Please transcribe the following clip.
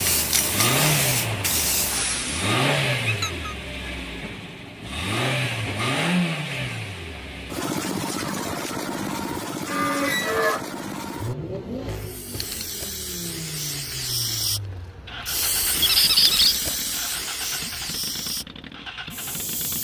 (no speech)